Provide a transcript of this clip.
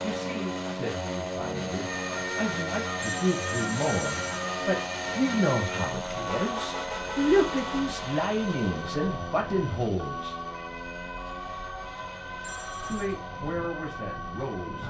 Kasi everybody I'd like to give you more, but you know how it is. Look at these linings and buttonholes. Where was that rose